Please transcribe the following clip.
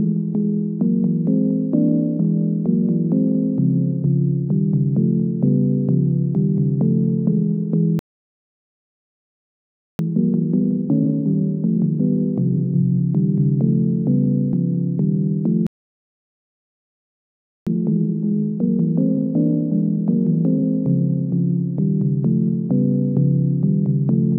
(no speech)